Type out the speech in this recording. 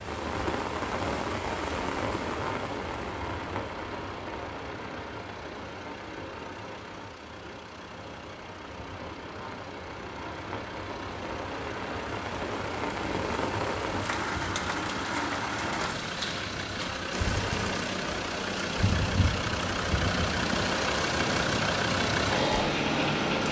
(no speech)